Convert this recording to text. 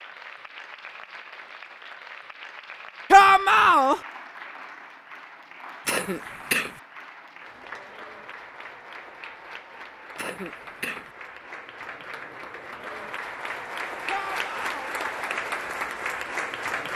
Come on!